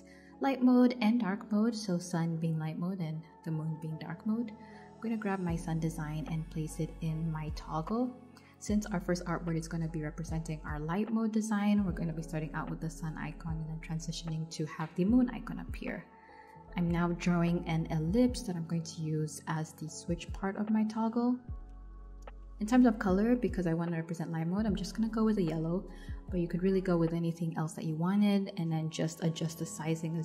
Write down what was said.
light mode and dark mode, so sun being light mode and the moon being dark mode. I'm going to grab my sun design and place it in my toggle. Since our first artboard is going to be representing our light mode design, we're going to be starting out with the sun icon and then transitioning to have the moon icon appear. I'm now drawing an ellipse that I'm going to use as the switch part of my toggle. In terms of color, because I want to represent light mode, I'm just going to go with a yellow, but you could really go with anything else that you wanted and then just adjust the sizing as